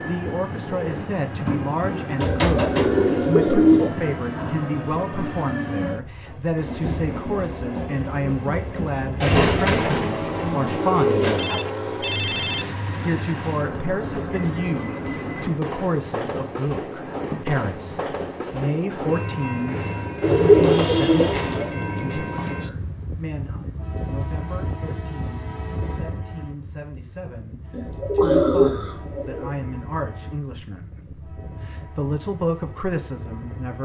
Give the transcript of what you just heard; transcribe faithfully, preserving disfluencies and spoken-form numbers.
The orchestra is said to be large and good. My principal favorites can be well performed there, that is to say choruses, and I am right glad that Frenchmen are fond of them. Heretofore Paris has been used to the choruses of Gluck. Paris, May fourteenth, sixteen seventy-eight, to his father. Mannheim, November thirteenth, seventeen seventy-seven, to his father, that I am an arch Englishman. The little book of criticism never